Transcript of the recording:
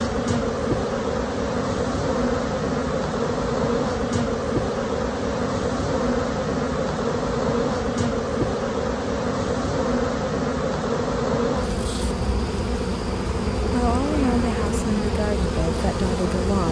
All around the house and the garden beds that dotted the lawn